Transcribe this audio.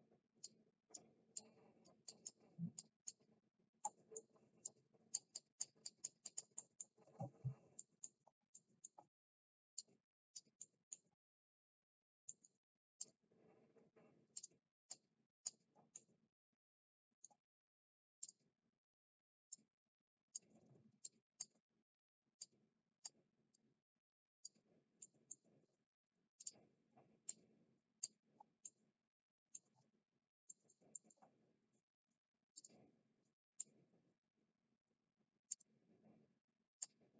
(no speech)